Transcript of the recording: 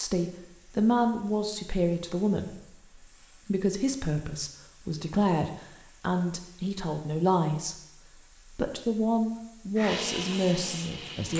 the man was superior to the woman, because his purpose was declared, and he told no lies. But the one was as mercenary as the